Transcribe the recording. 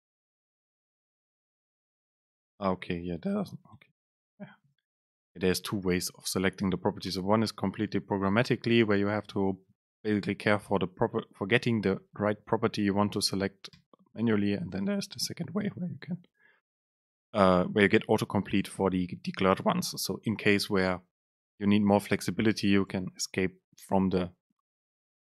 Okay, yeah, there's okay. Yeah. There's two ways of selecting the properties. So one is completely programmatically, where you have to basically care for getting the right property you want to select manually, and then there's the second way where you can where you get autocomplete for the declared ones. So in case where you need more flexibility, you can escape from the